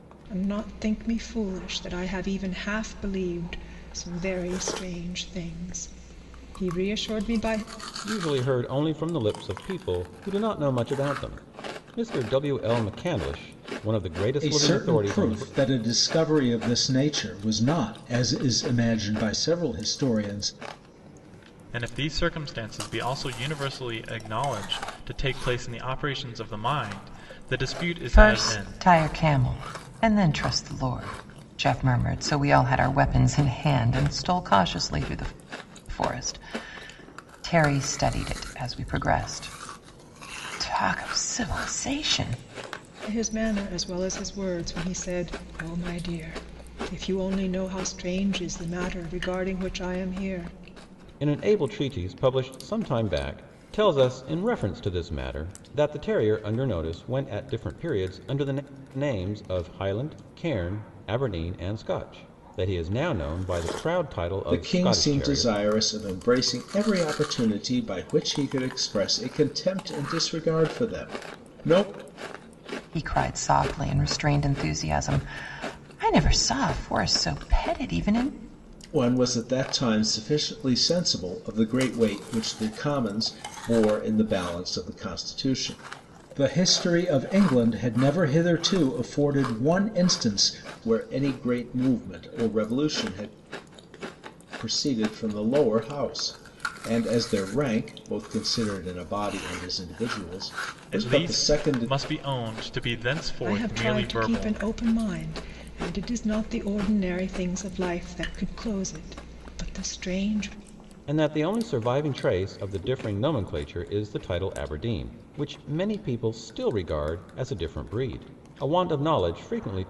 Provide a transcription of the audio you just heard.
and not think me foolish that I have even half believed some very strange things. He reassured me by... Usually heard only from the lips of people who do not know much about them. Mr. W.L. McCandlish, one of the greatest living authorities... A certain proof that a discovery of this nature was not, as is imagined by several historians... And if these circumstances be also universally acknowledged to take place in the operations of the mind, the dispute is at an end. First, tie your camel, and then trust the Lord, Jeff murmured, so we all had our weapons in hand and stole cautiously through the forest. Terry studied it as we progressed. Talk of civilization. His manner as well as his words when he said, "Oh, my dear, if you only know how strange is the matter regarding which I am here." In an able treatise published some time back, tells us, in reference to this matter, that the terrier under notice went at different periods under the names of Highland, Cairn, Aberdeen, and Scotch, that he is now known by the proud title of Scottish Terrier. The king seemed desirous of embracing every opportunity by which he could express a contempt and disregard for them. "Nope," he cried softly in restrained enthusiasm. "I never saw a forest so petted even in..." One was at that time sufficiently sensible of the great weight which the Commons bore in the balance of the Constitution. The history of England had never hitherto afforded one instance where any great movement or revolution had proceeded from the lower house, and as their rank, both considered in a body and as individuals, was but the second... must be owned to be thenceforth merely verbal. I have tried to keep an open mind, and it is not the ordinary things of life that could close it, but the strange... And that the only surviving trace of the differing nomenclature is the title Aberdeen, which many people still regard as a different breed. A want of knowledge frequently